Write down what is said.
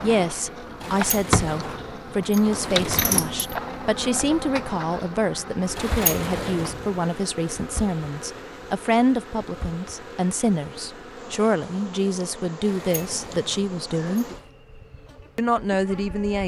Yes, I said so. Virginia's face flushed, but she seemed to recall a verse that Mr. Gray had used for one of his recent sermons, a friend of publicans and sinners. Surely Jesus would do this that she was doing. I do not know that even the